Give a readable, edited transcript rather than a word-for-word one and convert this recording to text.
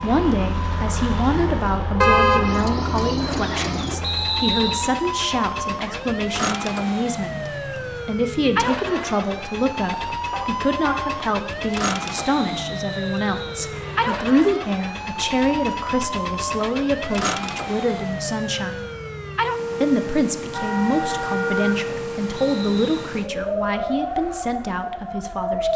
One day, as he wandered about absorbed in melancholy reflections, he heard sudden shouts and exclamations of amazement, and if he had taken the trouble to look up, he could not have helped being as astonished as everyone else, for through the air a chariot of crystal was slowly approaching which glittered in the sunshine. Then the prince became most confidential and told the little creature why he had been sent out of his father's